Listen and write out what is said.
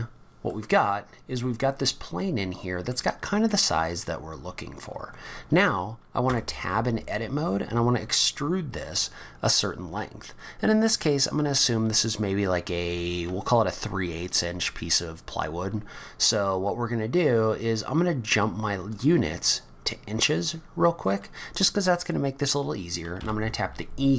what we've got is we've got this plane in here that's got kind of the size that we're looking for. Now I want to tab in edit mode and I want to extrude this a certain length. And in this case, I'm going to assume this is maybe like we'll call it a 3/8 inch piece of plywood. So what we're going to do is I'm going to jump my units to inches real quick, just because that's going to make this a little easier. And I'm going to tap the E